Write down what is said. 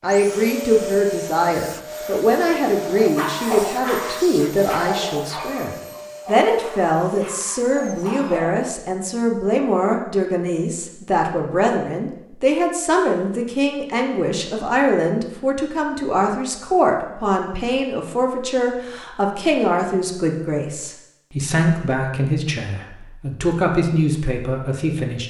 I agreed to her desire, but when I had agreed, she would have it too that I should swear. Then it fell that Sir Bleoberis and Sir Blamor de Ganys, that were brethren, they had summoned the King Anguish of Ireland for to come to Arthur's court upon pain of forfeiture of King Arthur's good grace. He sank back in his chair and took up his newspaper as he finished